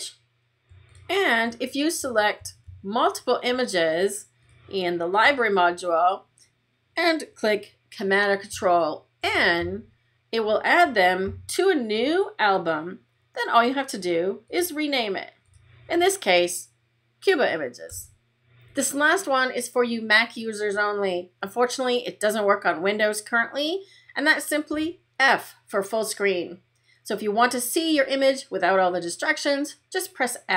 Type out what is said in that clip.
And if you select multiple images in the library module and click Command or Control N, it will add them to a new album. Then all you have to do is rename it. In this case, Cuba Images. This last one is for you Mac users only. Unfortunately, it doesn't work on Windows currently, and that's simply F for full screen. So if you want to see your image without all the distractions, just press F.